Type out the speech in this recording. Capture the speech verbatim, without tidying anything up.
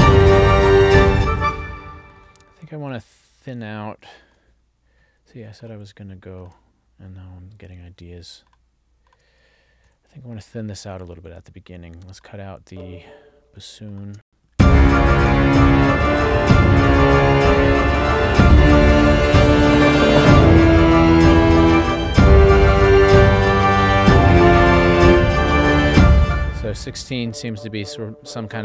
I think I want to thin out. See, I said I was going to go, and now I'm getting ideas. I think I want to thin this out a little bit at the beginning. Let's cut out the bassoon. So sixteen seems to be sort of some kind